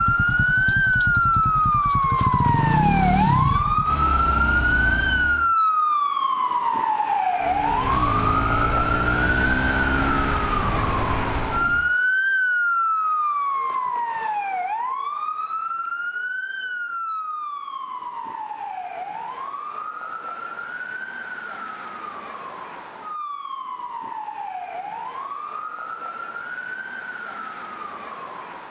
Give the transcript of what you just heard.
(no speech)